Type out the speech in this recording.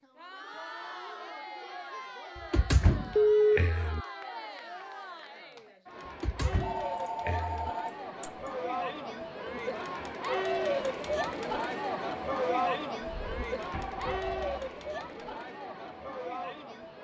(no speech)